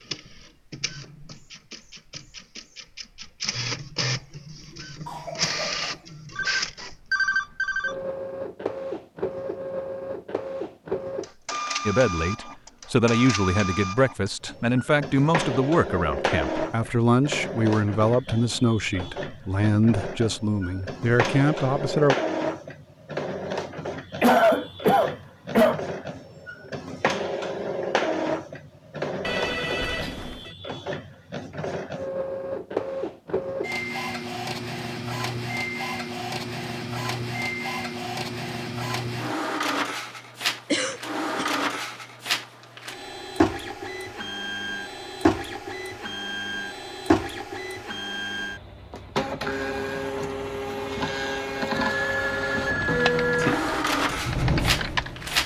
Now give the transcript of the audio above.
To bed late, so that I usually had to get breakfast and in fact do most of the work around camp. After lunch, we were enveloped in the snow sheet, land just looming. We are camped opposite our...